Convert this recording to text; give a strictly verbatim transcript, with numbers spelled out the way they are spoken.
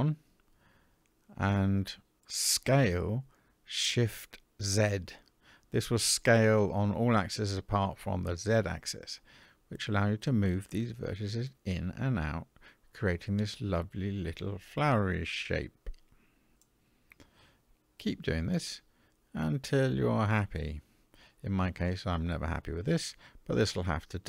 and scale Shift Z. This will scale on all axes apart from the Z axis, which allow you to move these vertices in and out, creating this lovely little flowery shape. Keep doing this until you're happy. In my case, I'm never happy with this, but this will have to do.